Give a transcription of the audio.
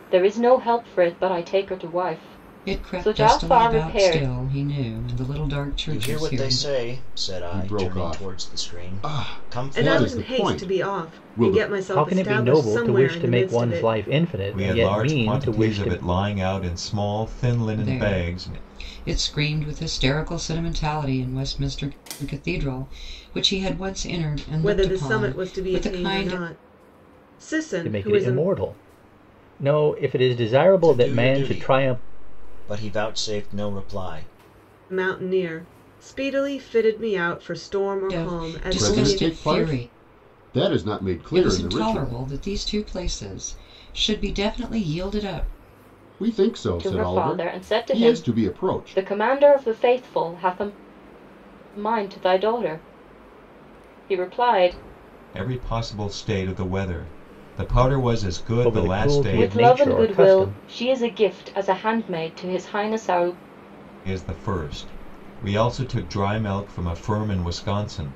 There is no help for it but I take her to wife. It crept so dustily about still, he knew, in the little dark churches here. You hear what they say, said I, turning towards the screen. Come and I was in haste to be off, and get myself established somewhere in the midst of it. How can it be noble to wish to make one's life infinite, and yet mean to wish to... We had large quantities of it lying out in small, thin linen bags. It screamed with hysterical sentimentality in Westminster Cathedral, which he had once entered and whether the summit was to be attained or not. Sisson, to make it immortal. No, if it is desirable that man should triumph... But he vouchsafed no reply. Mountaineer speedily fitted me out for storm or calm as disgusted fury. That is not made clear in the ritual. It was intolerable that these two places should be definitely yielded up. We think so, said Oliver. Father, and said to him, he is to be approached. The commander of the faithful hath a mind to thy daughter. He replied, every possible state of the weather. The powder was as good the last day. With love and goodwill, she is a gift as a handmaid to His Highness our... is the first. We also took dry milk from a firm in Wisconsin.